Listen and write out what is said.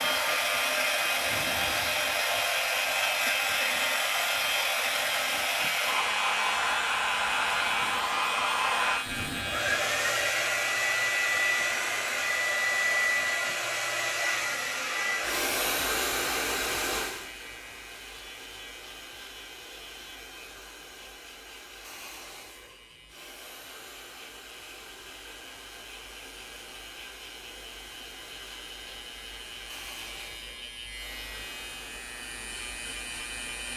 (no speech)